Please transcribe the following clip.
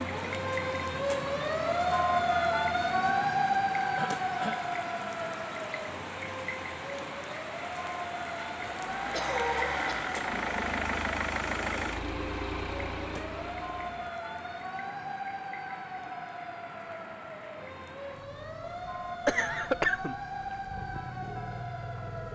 (no speech)